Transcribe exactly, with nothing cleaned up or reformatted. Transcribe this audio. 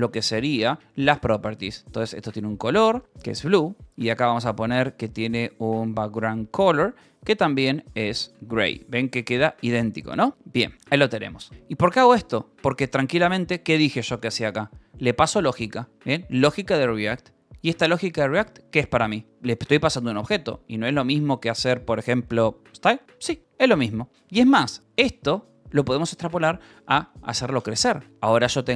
lo que sería las properties. Entonces esto tiene un color que es blue y acá vamos a poner que tiene un background color que también es gray. Ven que queda idéntico, ¿no? Bien, ahí lo tenemos. ¿Y por qué hago esto? Porque tranquilamente, ¿qué dije yo que hacía acá? Le paso lógica, ¿bien? Lógica de React. Y esta lógica de React, ¿qué es para mí? Le estoy pasando un objeto y no es lo mismo que hacer, por ejemplo, style. Sí, es lo mismo. Y es más, esto lo podemos extrapolar a hacerlo crecer. Ahora yo tengo